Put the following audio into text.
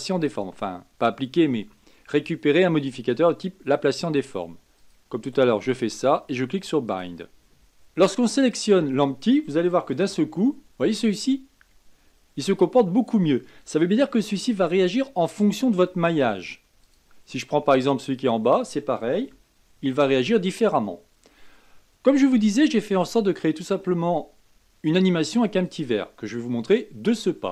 des formes. Enfin, pas appliquer, mais récupérer un modificateur type l'aplaciant des formes. Comme tout à l'heure, je fais ça et je clique sur Bind. Lorsqu'on sélectionne l'Empty, vous allez voir que d'un seul coup, vous voyez celui-ci, il se comporte beaucoup mieux. Ça veut bien dire que celui-ci va réagir en fonction de votre maillage. Si je prends par exemple celui qui est en bas, c'est pareil, il va réagir différemment. Comme je vous disais, j'ai fait en sorte de créer tout simplement une animation avec un petit verre que je vais vous montrer de ce pas.